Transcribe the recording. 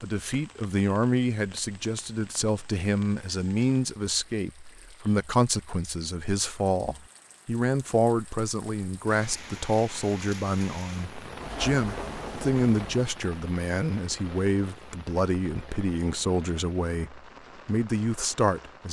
A defeat of the army had suggested itself to him as a means of escape from the consequences of his fall. He ran forward presently and grasped the tall soldier by the arm. Jim, something in the gesture of the man as he waved the bloody and pitying soldiers away, made the youth start as